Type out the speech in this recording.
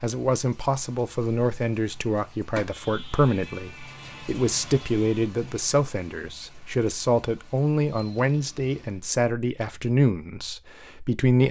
as it was impossible for the North Enders to occupy the fort permanently. It was stipulated that the South Enders should assault it only on Wednesday and Saturday afternoons, between the